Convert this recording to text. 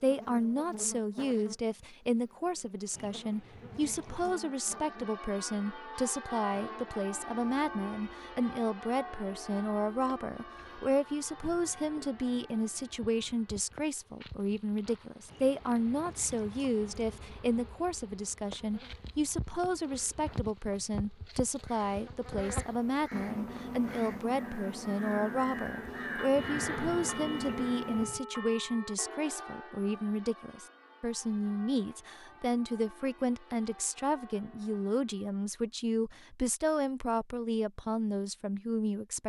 They are not so used if, in the course of a discussion, you suppose a respectable person to supply the place of a madman, an ill-bred person, or a robber, where if you suppose him to be in a situation disgraceful or even ridiculous. They are not so used if, in the course of a discussion, you suppose a respectable person to supply the place of a madman, an ill-bred person, or a robber, where if you suppose him to be in a situation disgraceful or even ridiculous person you meet, than to the frequent and extravagant eulogiums which you bestow improperly upon those from whom you expect